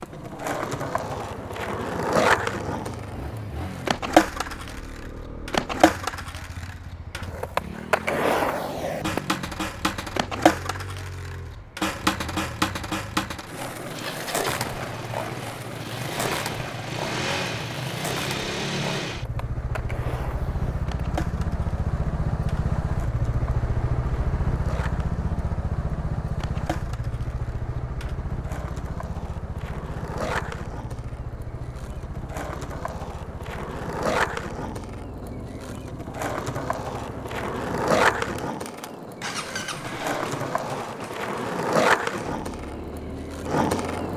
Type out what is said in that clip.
(no speech)